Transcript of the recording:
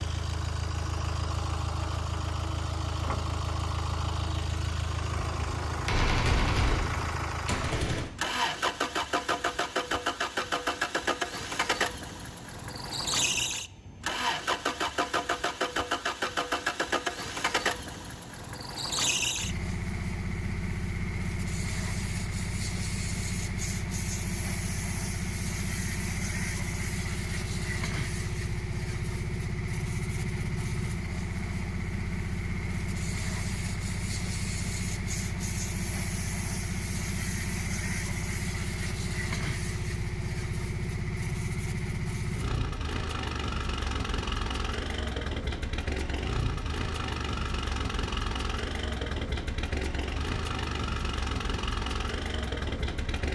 (no speech)